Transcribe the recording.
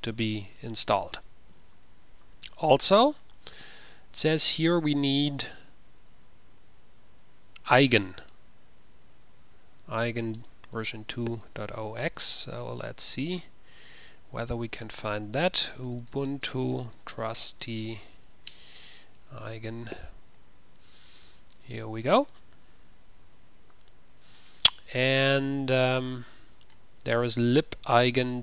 to be installed. Also, it says here we need Eigen version 2.0x. So let's see whether we can find that. Ubuntu Trusty Eigen. Here we go. And there is libeigen